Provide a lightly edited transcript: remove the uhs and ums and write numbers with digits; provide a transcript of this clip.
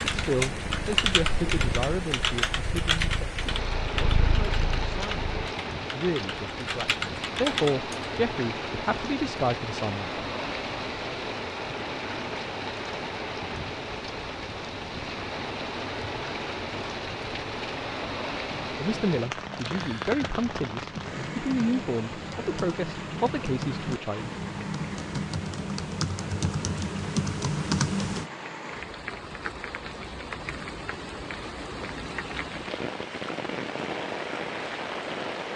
Still, they suggest the desirability of considering the section. Really difficult to access. Therefore, Geoffrey would have to be disguised in some way. But Mr. Miller is usually very punctilious in keeping you informed of the progress of the cases to which I refer.